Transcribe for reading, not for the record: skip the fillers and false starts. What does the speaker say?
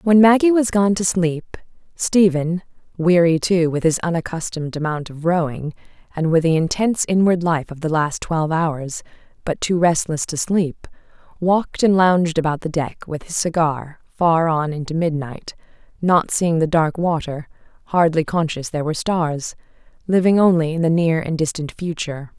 When Maggie was gone to sleep, Stephen, weary too with his unaccustomed amount of rowing, and with the intense inward life of the last 12 hours, but too restless to sleep, walked and lounged about the deck with his cigar far on into midnight, not seeing the dark water, hardly conscious there were stars, living only in the near and distant future.